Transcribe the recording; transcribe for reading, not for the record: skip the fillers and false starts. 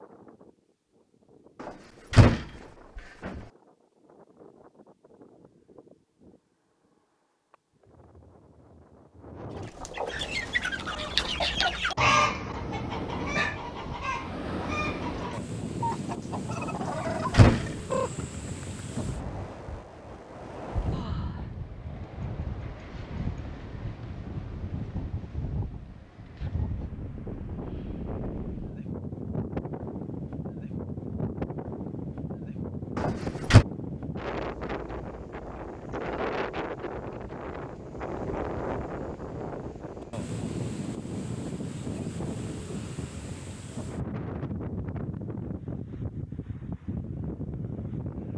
(no speech)